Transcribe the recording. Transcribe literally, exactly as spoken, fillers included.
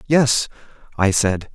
Yes, I said.